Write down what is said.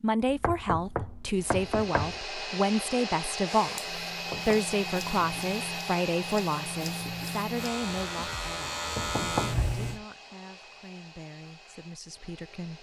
Monday for health, Tuesday for wealth, Wednesday best of all, Thursday for crosses, Friday for losses, Saturday no luck at all. I did not have cranberry, said Mrs. Peterkin.